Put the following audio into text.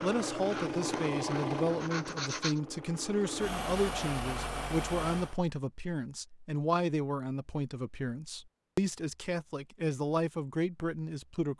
Let us halt at this phase in the development of the thing to consider certain other changes which were on the point of appearance, and why they were on the point of appearance. At least as Catholic as the life of Great Britain is plutocratic.